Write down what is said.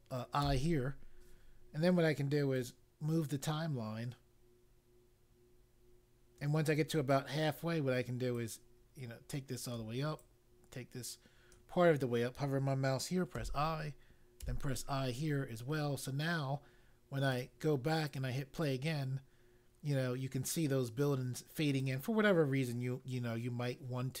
eye here. And then what I can do is move the timeline. And once I get to about halfway, what I can do is, you know, take this all the way up, take this part of the way up, hover my mouse here, press I, then press I here as well. So now when I go back and I hit play again, you know, you can see those buildings fading in for whatever reason you might want